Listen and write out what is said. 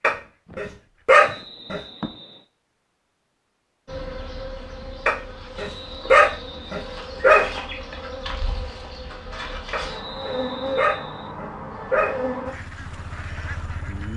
(no speech)